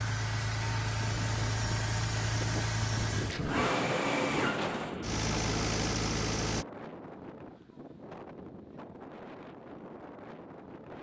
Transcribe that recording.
(no speech)